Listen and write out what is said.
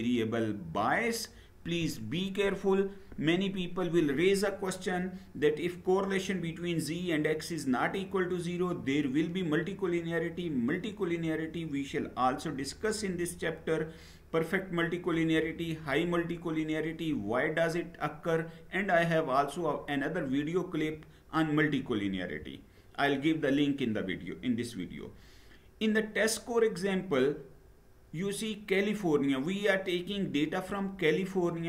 variable bias. Please be careful. Many people will raise a question that if correlation between z and x is not equal to 0, there will be multicollinearity. Multicollinearity we shall also discuss in this chapter. Perfect multicollinearity, high multicollinearity, why does it occur? And I have also another video clip on multicollinearity. I'll give the link in the video, in this video. In the test score example, you see California. We are taking data from California.